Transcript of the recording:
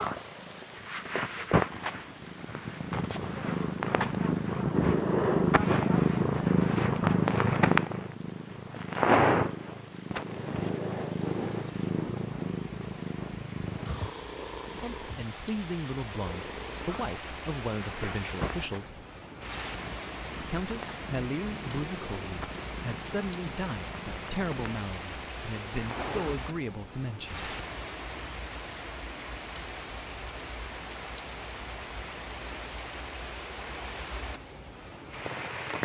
And pleasing little blonde, the wife of one of the provincial officials, Countess Malir Buzukolu had suddenly died of that terrible malady that had been so agreeable to mention.